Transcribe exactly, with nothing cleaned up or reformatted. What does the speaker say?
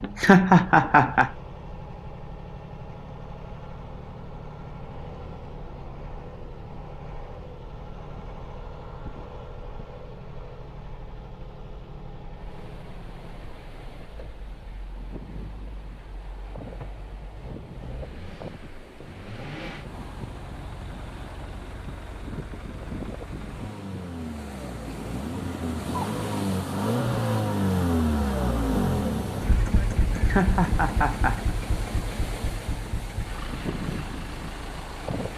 (no speech)